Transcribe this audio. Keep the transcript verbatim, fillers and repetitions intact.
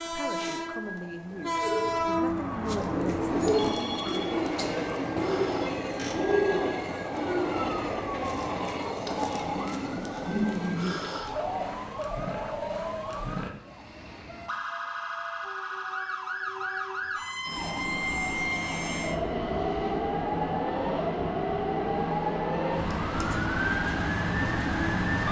Parachute commonly in use is nothing more or less than a common three-way elevator parachuting system.